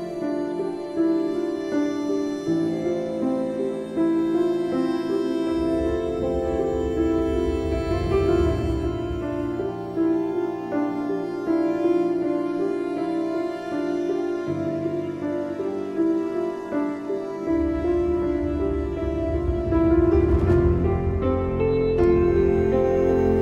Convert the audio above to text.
(no speech)